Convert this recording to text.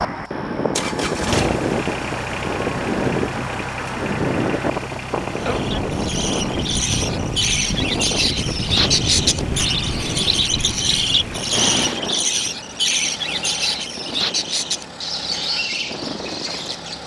(no speech)